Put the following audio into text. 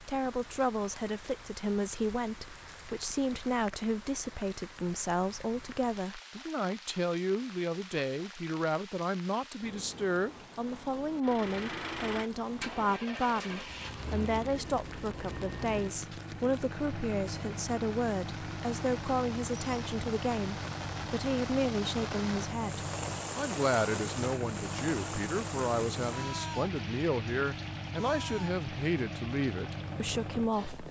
Terrible troubles had afflicted him as he went, which seemed now to have dissipated themselves altogether. "Didn't I tell you the other day, Peter Rabbit, that I'm not to be disturbed?" On the following morning they went on to Baden-Baden, and there they stopped for a couple of days. One of the croupiers had said a word, as though calling his attention to the game, but he had merely shaken his head. "I'm glad it is no one but you, Peter, for I was having a splendid meal here, and I should have hated to leave it," shook him off.